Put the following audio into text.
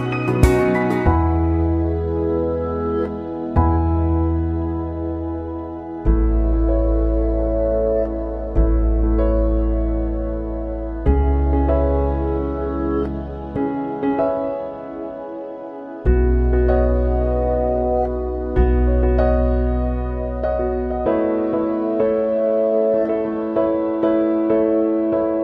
(no speech)